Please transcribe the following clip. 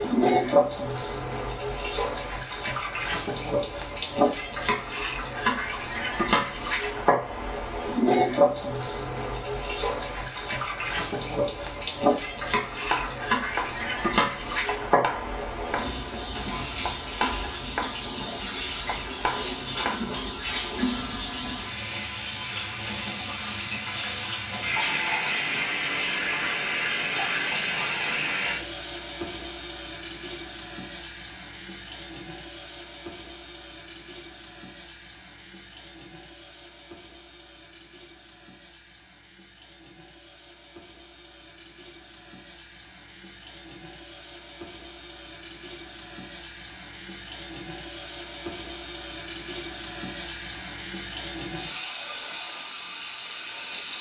(no speech)